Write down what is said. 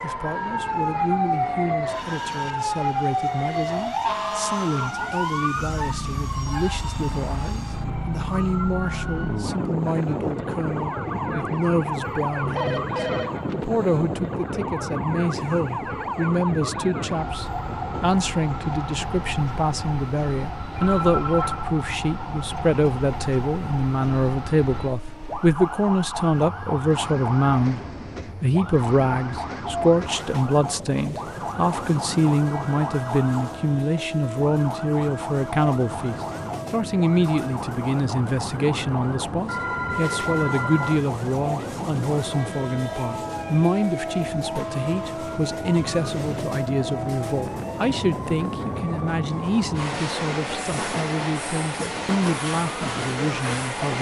His partners were the gloomily humorous editor of the celebrated magazine, silent elderly barrister with malicious little eyes, and the highly martial, simple-minded old colonel with nervous brown hands. The porter who took the tickets at Maze Hill remembers two chaps answering to the description passing the barrier. Another waterproof sheet was spread over that table in the manner of a tablecloth, with the corners turned up over a sort of mound, a heap of rags, scorched and blood-stained, half concealing what might have been an accumulation of raw material for a cannibal feast. Starting immediately to begin his investigation on the spot, he had swallowed a good deal of raw, unwholesome fog in the park. The mind of Chief Inspector Heat was inaccessible to ideas of revolt. I should think you can imagine easily this sort of stuff that would be printed. One would laugh at the original